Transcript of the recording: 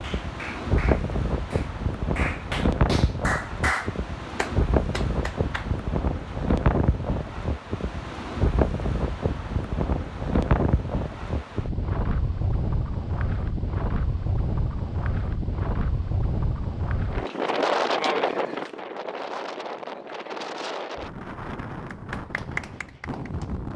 (no speech)